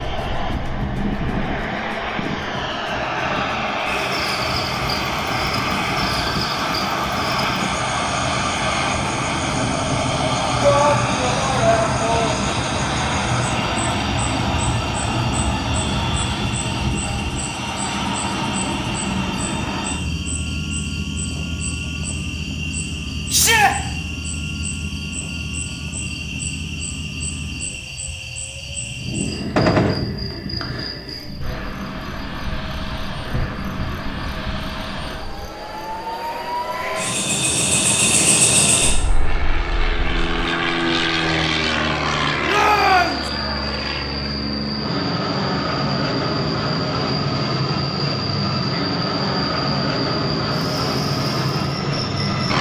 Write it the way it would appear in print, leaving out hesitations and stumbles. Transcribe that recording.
(no speech)